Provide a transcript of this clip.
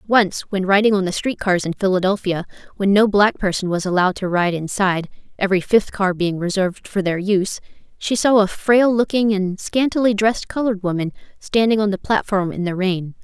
Once, when riding on the streetcars in Philadelphia, when no black person was allowed to ride inside, every fifth car being reserved for their use, she saw a frail-looking and scantily dressed colored woman standing on the platform in the rain.